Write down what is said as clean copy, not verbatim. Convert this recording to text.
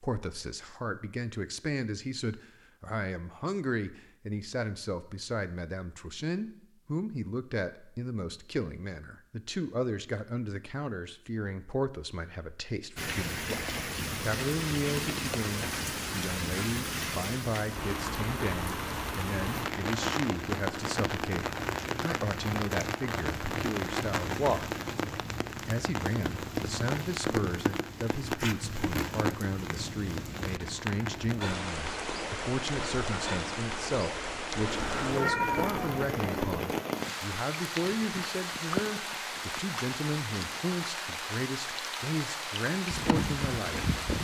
Porthos's heart began to expand as he said, "I am hungry," and he sat himself beside Madame Truchen, whom he looked at in the most killing manner. The two others got under the counters, fearing Porthos might have a taste for human flesh. That little meal began. The young lady by and by gets tamed down, and then it is she who has to supplicate. "I ought to know that figure and peculiar style of walk." As he ran, the sound of his spurs and of his boots upon the hard ground of the street made a strange jingling noise, a fortunate circumstance in itself, which he was far from reckoning upon. "You have before you," he said to her, "the two gentlemen who influenced the grandest fortune of my life.